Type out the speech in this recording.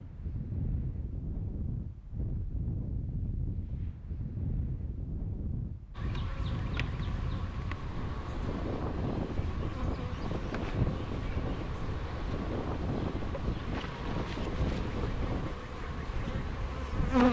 Mm-hmm.